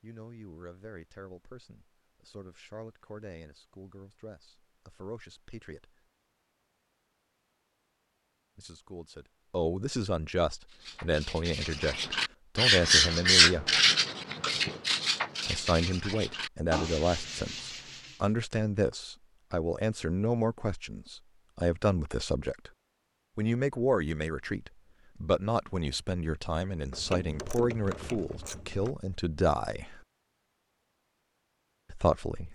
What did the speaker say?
You know you were a very terrible person, a sort of Charlotte Corday in a schoolgirl's dress, a ferocious patriot. Mrs. Gould said, "Oh, this is unjust," and Antonia interjected, "Don't answer him, Amelia." I signed him to wait, and added the last sentence. "Understand this, I will answer no more questions. I have done with this subject. When you make war you may retreat, but not when you spend your time in inciting poor ignorant fools to kill and to die." Thoughtfully,